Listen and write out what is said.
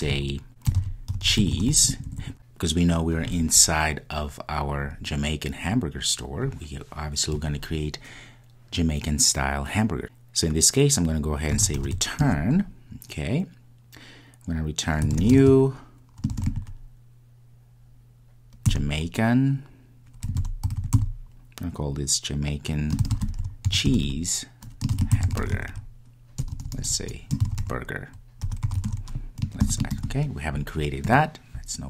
say cheese, because we know we're inside of our Jamaican hamburger store. We obviously going to create Jamaican style hamburger. So in this case, I'm going to go ahead and say return. Okay, I'm going to return new Jamaican. I'm going to call this Jamaican cheese hamburger. Let's say burger. Okay, we haven't created that. That's no